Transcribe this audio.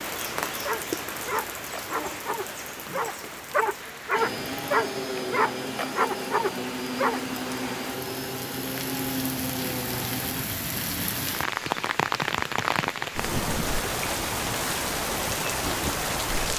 (no speech)